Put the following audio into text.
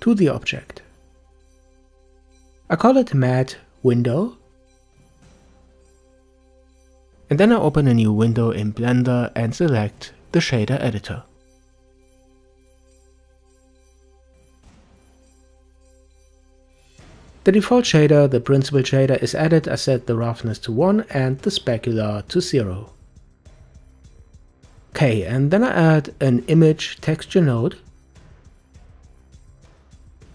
to the object. I call it mat window. And then I open a new window in Blender and select the shader editor. The default shader, the principled shader, is added. I set the roughness to 1 and the specular to 0. Okay, and then I add an image texture node.